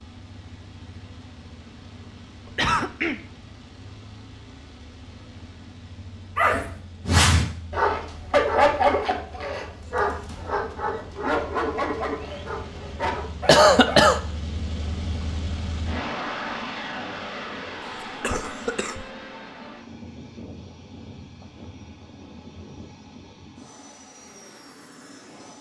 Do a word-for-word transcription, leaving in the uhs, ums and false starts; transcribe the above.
(no speech)